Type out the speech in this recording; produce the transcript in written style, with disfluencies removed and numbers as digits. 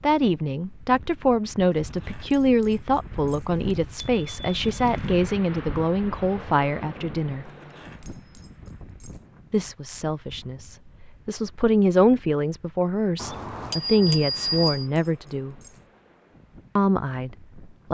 That evening, Dr. Forbes noticed a peculiarly thoughtful look on Edith's face as she sat gazing into the glowing coal fire after dinner. This was selfishness. This was putting his own feelings before hers, a thing he had sworn never to do. Calm-eyed,